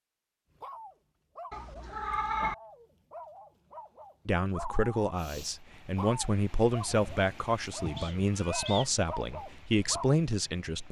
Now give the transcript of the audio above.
Down with critical eyes, and once when he pulled himself back cautiously by means of a small sapling, he explained his interest